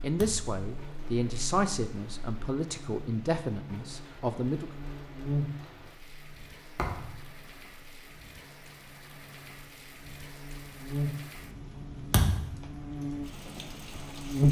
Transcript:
In this way, the indecisiveness and political indefiniteness of the middle